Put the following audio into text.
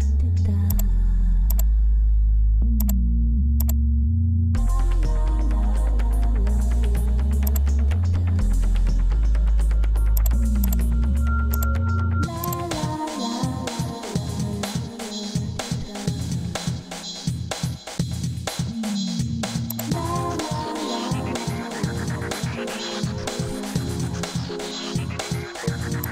(no speech)